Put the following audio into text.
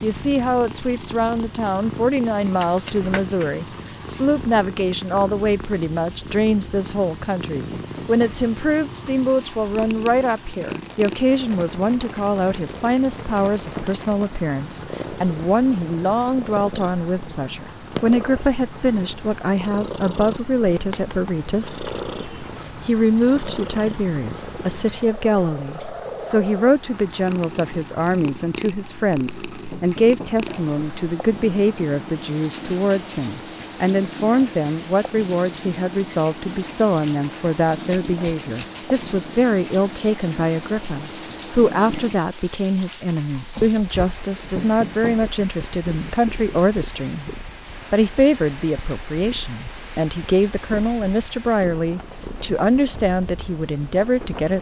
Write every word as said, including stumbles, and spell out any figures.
You see how it sweeps round the town, forty-nine miles to the Missouri. Sloop navigation all the way pretty much drains this whole country. When it's improved, steamboats will run right up here. The occasion was one to call out his finest powers of personal appearance, and one he long dwelt on with pleasure. When Agrippa had finished what I have above related at Berytus, he removed to Tiberias, a city of Galilee. So he wrote to the generals of his armies and to his friends, and gave testimony to the good behavior of the Jews towards him, and informed them what rewards he had resolved to bestow on them for that their behavior. This was very ill taken by Agrippa, who after that became his enemy. To him Justus was not very much interested in the country or the stream, but he favored the appropriation, and he gave the colonel and Mister Brierly to understand that he would endeavor to get it